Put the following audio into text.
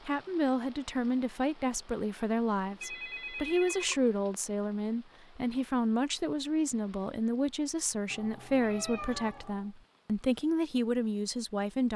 Captain Bill had determined to fight desperately for their lives, but he was a shrewd old sailorman, and he found much that was reasonable in the witch's assertion that fairies would protect them. And thinking that he would amuse his wife and